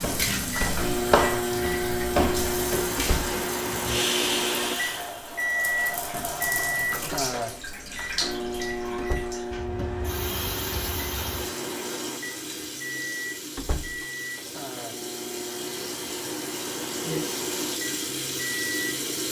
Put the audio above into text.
(no speech)